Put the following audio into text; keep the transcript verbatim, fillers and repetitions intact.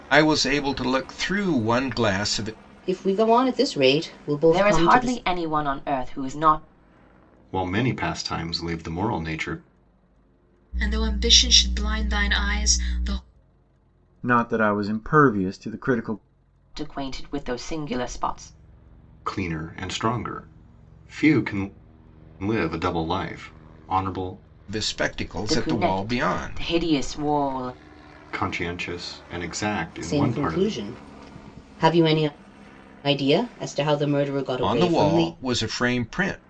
I was able to look through one glass of it. If we go on at this rate, we'll both There is come hardly to anyone on Earth who is not... While many pastimes leave the moral nature. And though ambition should blind thine eyes, though... Not that I was impervious to the critical... Acquainted with those singular spots. Cleaner and stronger. Few can live a double life. Honorable... The spectacles the at the wall beyond. The hideous wall. Conscientious and exact in Same one part conclusion. Of it. Have you any idea as to how the murderer got On away from the... On the wall was a framed print.